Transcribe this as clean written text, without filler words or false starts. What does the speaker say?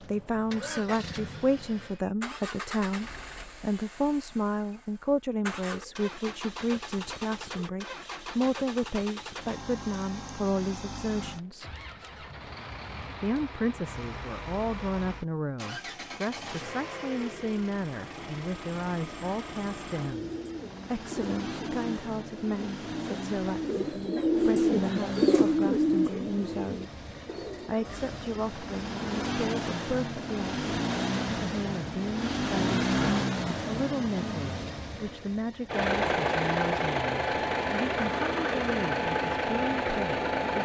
They found Sir Ratcliffe waiting for them at the town, and the fond smile and cordial embrace with which he greeted Glastonbury more than repaid that good man for all his exertions. The young princesses were all drawn up in a row, dressed precisely in the same manner, and with their eyes all cast down. "Excellent, kind-hearted men," said Sir Ratcliffe, pressing the hand of Glastonbury in his own. "I accept your offering in a spirit of perfect love." To him a dim, shining star, a little meteor, which the magic artist has been now examining, and he can hardly believe that this brilliant credit is